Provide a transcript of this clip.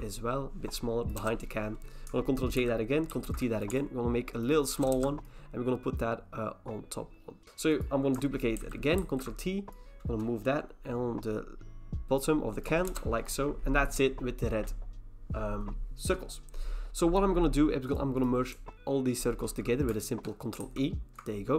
as well, a bit smaller behind the cam. I'm going to Ctrl J that again, Ctrl T that again. We're going to make a little small one, and we're going to put that on top. So I'm going to duplicate it again, Ctrl T. I'm going to move that on the bottom of the can, like so, and that's it with the red circles. So what I'm going to do is I'm going to merge all these circles together with a simple Ctrl E. There you go.